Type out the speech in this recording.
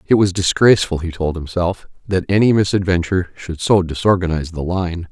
It was disgraceful, he told himself, that any misadventure should so disorganize the line.